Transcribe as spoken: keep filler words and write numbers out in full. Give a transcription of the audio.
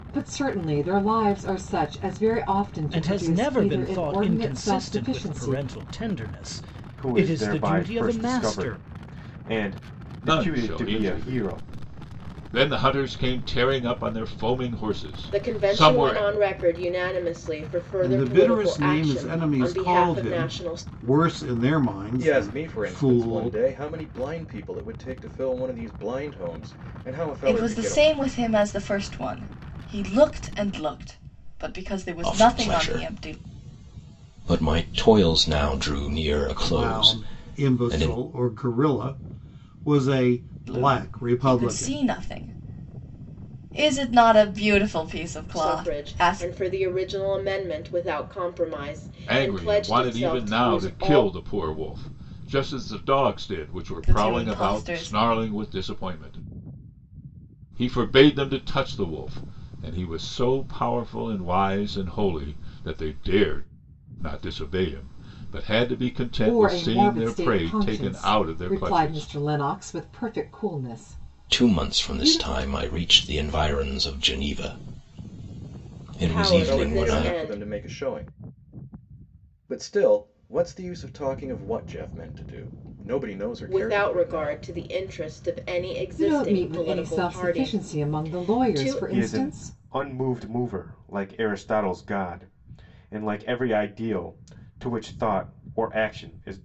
But certainly their lives are such as very often to and has never been thought inconsistent with parental tenderness. Who is it is the duty of a master, and reputed to be a hero. Then the hunters came tearing up on their foaming horses. The convention Somewhere. went on record unanimously for further and the bitterest name his enemies called him, national... worse in their minds. He asked me, for instance, fool. one day how many blind people it would take to fill one of these blind homes, and how a fellow It was the same with him as the first one. He looked and looked, but because there was of nothing pleasure. on the empty... But my toils now drew near a close. Wow. Imbecile, or gorilla, was a black Republican. You could see nothing. Is it not a beautiful piece of cloth? Suffrage, and for the original amendment without compromise. Angry, and wanted even now to kill the poor wolf, just as the dogs did, which were prowling about, snarling with disappointment. He forbade them to touch the wolf, and he was so powerful and wise and holy that they dared not disobey him, but had to be content or with seeing their prey taken out of their clutches. Replied Mister Lennox with perfect coolness. Two months from this time I reached the environs of Geneva. It was evening when I... for them to make a showing. But still, what's the use of talking of what Jeff meant to do? Nobody knows or cares. Without regard to the interest of any existing you don't meet with any self-sufficiency among the lawyers, to... for instance? He is an unmoved mover, like Aristotle's God, and like every ideal to which thought or action is